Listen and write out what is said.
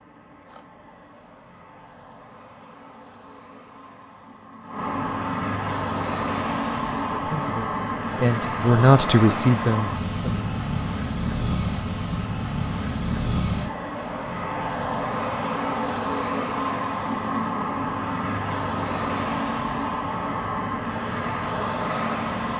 The principles were not to receive them.